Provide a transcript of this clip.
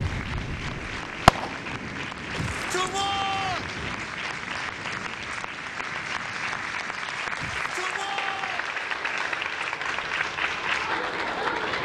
Come on! Come on!